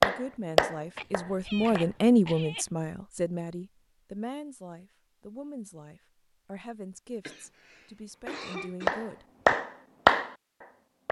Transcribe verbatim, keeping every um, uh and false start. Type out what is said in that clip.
"A good man's life is worth more than any woman's smile," said Maddie. "The man's life, the woman's life, are heaven's gifts to be spent in doing good."